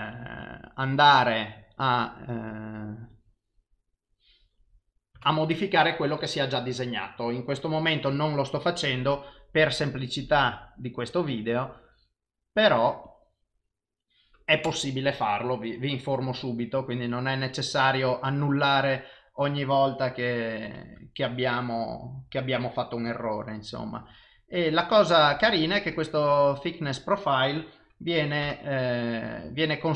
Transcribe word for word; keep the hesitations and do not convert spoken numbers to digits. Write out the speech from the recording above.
andare a, eh, a modificare quello che si è già disegnato. In questo momento non lo sto facendo per semplicità di questo video, però è possibile farlo, vi, vi informo subito, quindi non è necessario annullare ogni volta che, che, abbiamo, che abbiamo fatto un errore, insomma. E la cosa carina è che questo thickness profile viene, eh, viene